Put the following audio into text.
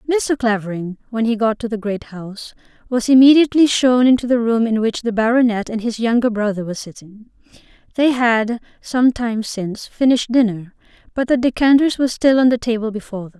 Mr. Clavering, when he got to the great house, was immediately shown into the room in which the baronet and his younger brother were sitting. They had, some time since, finished dinner, but the decanters were still on the table before them.